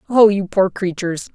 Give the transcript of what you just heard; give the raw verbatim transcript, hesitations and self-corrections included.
Oh, you poor creatures.